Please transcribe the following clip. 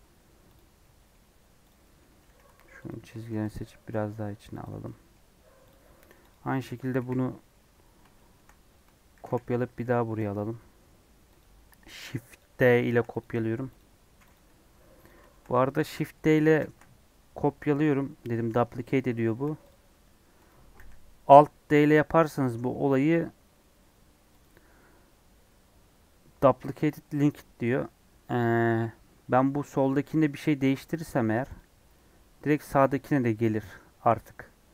Şunun çizgilerini seçip biraz daha içine alalım. Aynı şekilde bunu kopyalayıp bir daha buraya alalım. Shift D ile kopyalıyorum. Bu arada Shift D ile kopyalıyorum dedim, duplicate ediyor bu. Alt D ile yaparsanız bu olayı duplicated link diyor. Ben bu soldakinde bir şey değiştirirsem eğer direkt sağdakine de gelir artık.